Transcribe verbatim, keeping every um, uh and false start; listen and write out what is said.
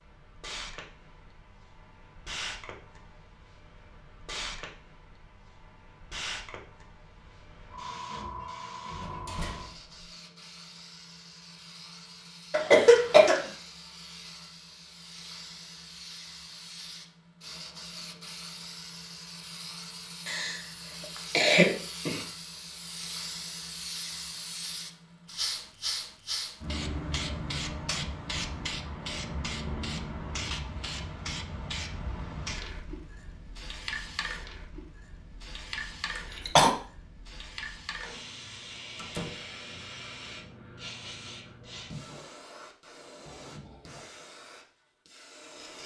(no speech)